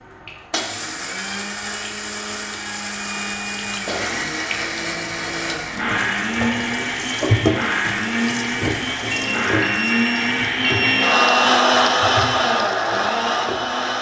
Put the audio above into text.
(no speech)